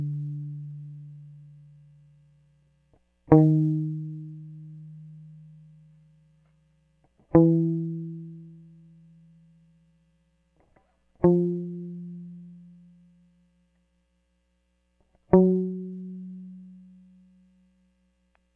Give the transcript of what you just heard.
(no speech)